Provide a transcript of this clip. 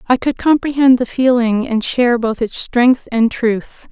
I could comprehend the feeling and share both its strength and truth.